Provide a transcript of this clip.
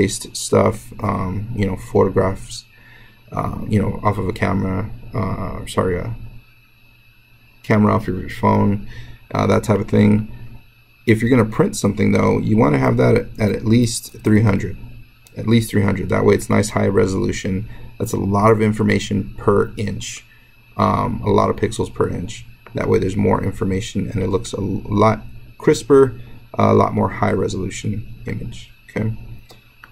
based stuff, you know, photographs, you know, off of a camera, camera off of your phone, that type of thing. If you're going to print something though, you want to have that at least 300. At least 300. That way it's nice high resolution. That's a lot of information per inch. A lot of pixels per inch. That way there's more information and it looks a lot crisper, a lot more high resolution image. Okay.